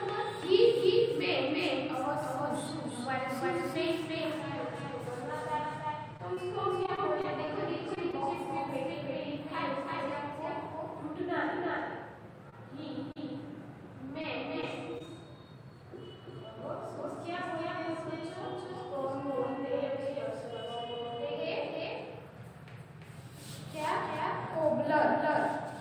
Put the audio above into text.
(no speech)